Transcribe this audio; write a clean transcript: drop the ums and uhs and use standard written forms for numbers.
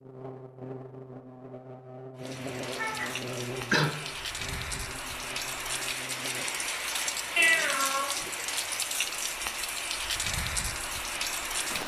(no speech)